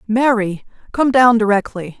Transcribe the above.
Mary, come down directly.